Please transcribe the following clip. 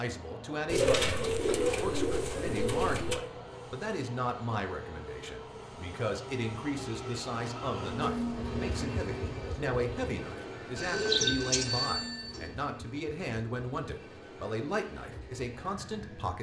to add a button or script and a large blade, but that is not my recommendation because it increases the size of the knife and makes it heavy. Now a heavy knife is apt to be laid by and not to be at hand when wanted, while a light knife is a constant pocket